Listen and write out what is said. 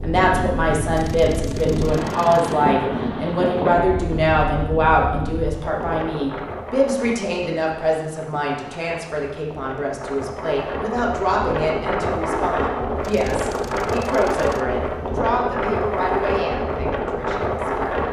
And that's what my son Fitz has been doing all his life, and what he'd rather do now than go out and do his part by me. Bibbs retained enough presence of mind to transfer the capon breast to his plate without dropping it and to respond. Yes, he croaks over it. Drop the paper right away, Anne.